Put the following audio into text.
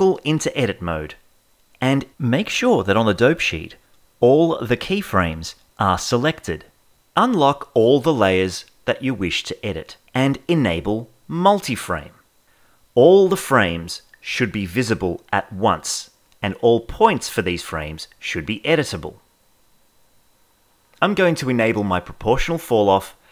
into edit mode. And make sure that on the dope sheet, all the keyframes are selected. Unlock all the layers that you wish to edit and enable multi-frame. All the frames should be visible at once, and all points for these frames should be editable. I'm going to enable my proportional falloff